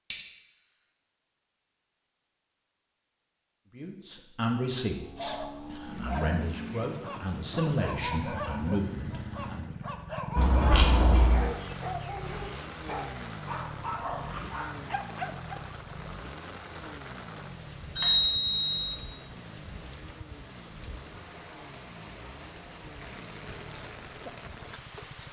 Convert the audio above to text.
Attributes and receipts, and renders growth and assimilation and movement